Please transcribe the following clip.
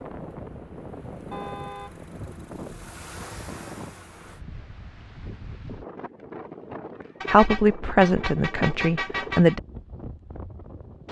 Palpably present in the country and the